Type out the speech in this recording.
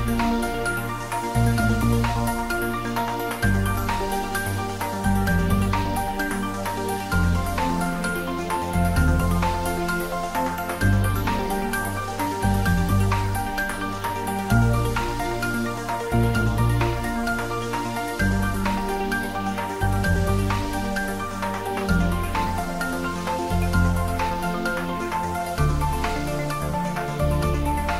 (no speech)